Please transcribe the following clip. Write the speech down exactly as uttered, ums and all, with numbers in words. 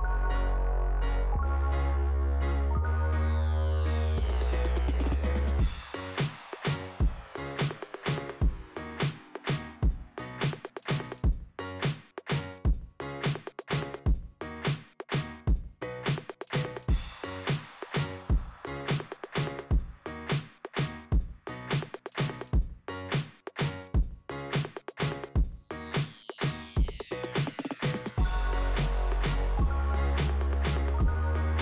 (no speech)